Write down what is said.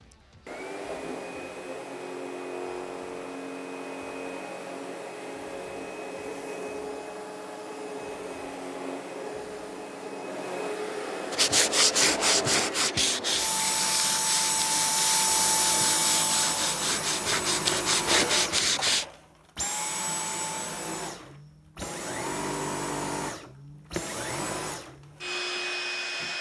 (no speech)